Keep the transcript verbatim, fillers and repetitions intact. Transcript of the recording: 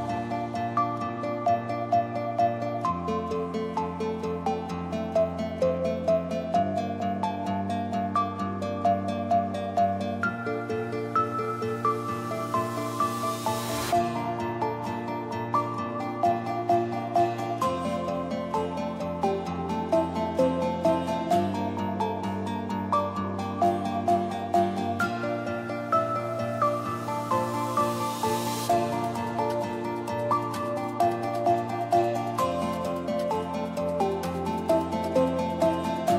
(no speech)